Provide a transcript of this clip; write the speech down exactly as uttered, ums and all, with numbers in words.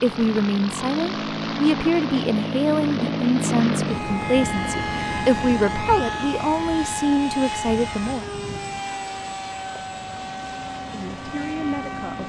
If we remain silent, we appear to be inhaling the incense with complacency. If we repel it, we only seem to excite it the more. The Materia Medica of